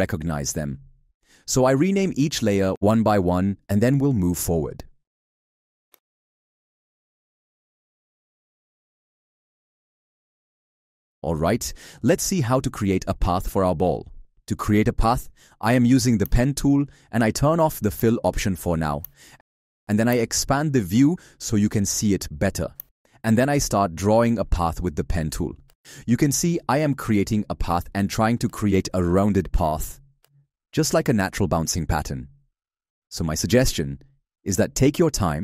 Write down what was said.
recognize them. So I rename each layer one by one, and then we'll move forward. Alright, let's see how to create a path for our ball. To create a path, I am using the pen tool and I turn off the fill option for now. And then I expand the view so you can see it better. And then I start drawing a path with the pen tool. You can see I am creating a path and trying to create a rounded path, just like a natural bouncing pattern. So my suggestion is that take your time